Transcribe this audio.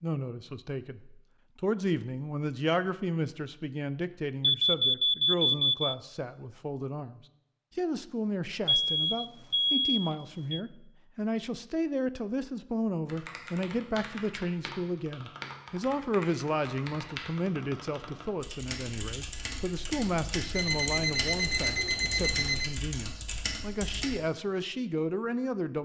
No notice was taken. Towards evening, when the geography mistress began dictating her subject, the girls in the class sat with folded arms. "She has a school near Shaston, about 18 miles from here, and I shall stay there till this is blown over and I get back to the training school again." His offer of his lodging must have commended itself to Phillotson at any rate, for the schoolmaster sent him a line of warm thanks, accepting the convenience, like a she-asser as she-goat or any other